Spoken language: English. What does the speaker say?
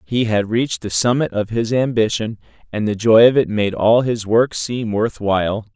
He had reached the summit of his ambition, and the joy of it made all his work seem worthwhile.